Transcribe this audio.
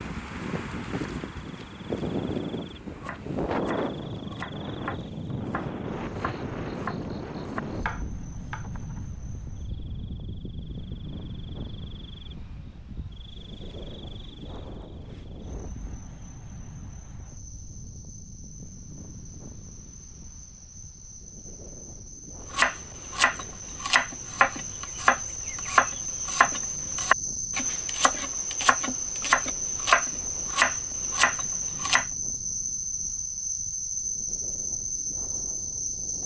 (no speech)